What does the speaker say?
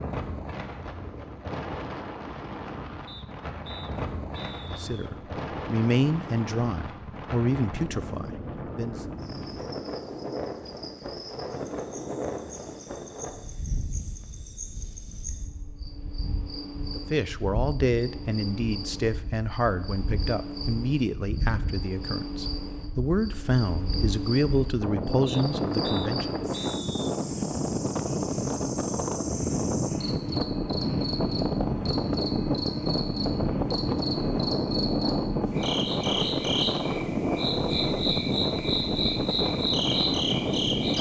Consider, remain and dry, or even putrefy, then the fish were all dead and indeed stiff and hard when picked up, immediately after the occurrence. The word found is agreeable to the repulsions of the convention.